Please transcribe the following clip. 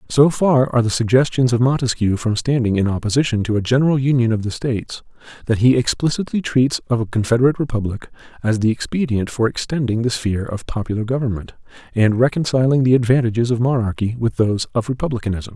So far are the suggestions of Montesquieu from standing in opposition to a general union of the states, that he explicitly treats of a confederate republic as the expedient for extending the sphere of popular government, and reconciling the advantages of monarchy with those of republicanism.